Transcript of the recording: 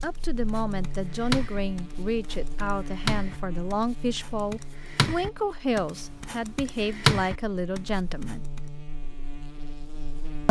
Up to the moment that Johnny Green reached out a hand for the long fishpole, Twinkleheels had behaved like a little gentleman.